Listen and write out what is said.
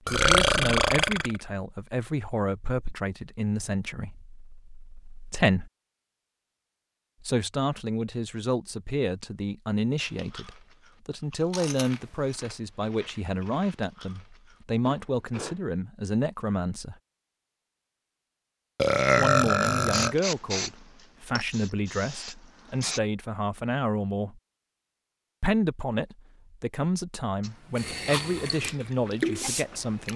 We're here to know every detail of every horror perpetrated in the century. 10. So startling would his results appear to the uninitiated, that until they learned the processes by which he had arrived at them, they might well consider him as a necromancer. One morning a young girl called, fashionably dressed, and stayed for half an hour or more. Depend upon it, there comes a time when for every addition of knowledge you forget something